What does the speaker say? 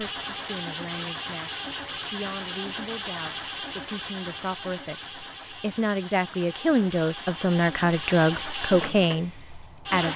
encryption scheme of Lanyard's nest. Beyond reasonable doubt, it contained a soporific, if not exactly a killing dose of some narcotic drug, cocaine, at a